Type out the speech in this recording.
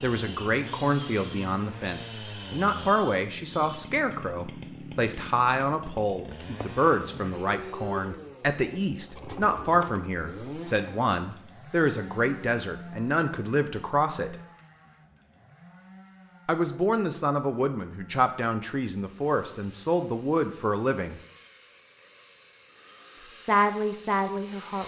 There was a great cornfield beyond the fence, and not far away she saw a scarecrow placed high on a pole to keep the birds from the ripe corn. "At the east, not far from here," said one, "there is a great desert, and none could live to cross it." "I was born the son of a woodman who chopped down trees in the forest and sold the wood for a living." Sadly, sadly her heart